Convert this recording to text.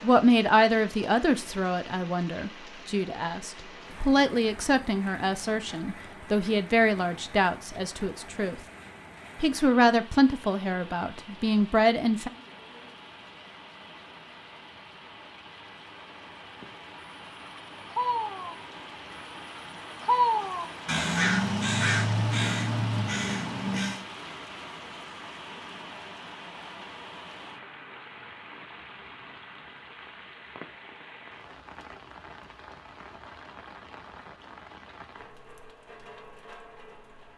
What made either of the others throw it, I wonder? Jude asked, politely accepting her assertion, though he had very large doubts as to its truth. Pigs were rather plentiful hereabout, being bred and fattened.